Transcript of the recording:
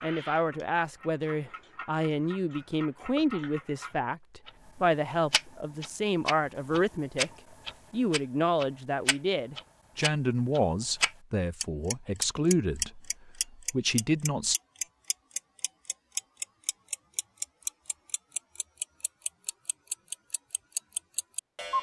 And if I were to ask whether I and you became acquainted with this fact by the help of the same art of arithmetic, you would acknowledge that we did. Jandon was, therefore, excluded, which he did not